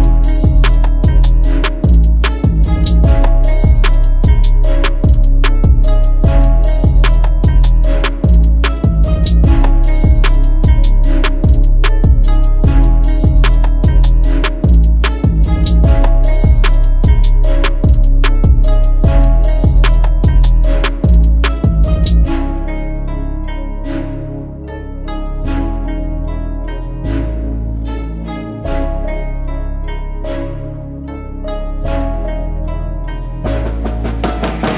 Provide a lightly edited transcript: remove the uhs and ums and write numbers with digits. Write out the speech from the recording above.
(no speech)